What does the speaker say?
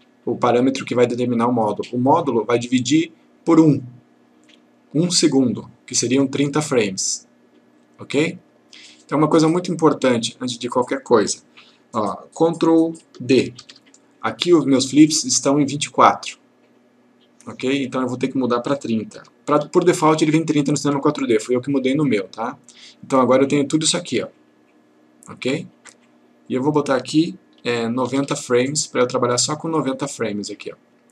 o parâmetro que vai determinar o módulo. O módulo vai dividir por 1 segundo, que seriam 30 frames. Ok? Então uma coisa muito importante antes de qualquer coisa. Ó, Ctrl D. Aqui os meus flips estão em 24. Ok? Então eu vou ter que mudar para 30. Por default ele vem 30 no cinema 4D, foi eu que mudei no meu, tá? Então agora eu tenho tudo isso aqui, ó. Ok? E eu vou botar aqui 90 frames, para eu trabalhar só com 90 frames aqui, ó.